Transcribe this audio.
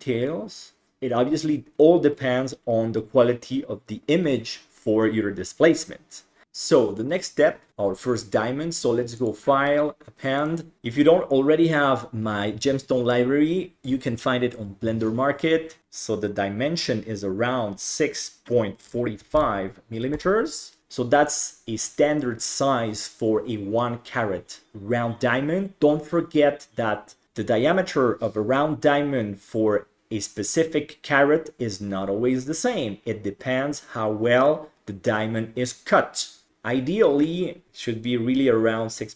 details. It obviously all depends on the quality of the image for your displacement. So the next step, our first diamond. So let's go File, Append. If you don't already have my gemstone library, you can find it on Blender Market. So the dimension is around 6.45 millimeters. So that's a standard size for a 1 carat round diamond. Don't forget that the diameter of a round diamond for a specific carat is not always the same. It depends how well the diamond is cut. Ideally, it should be really around 6.45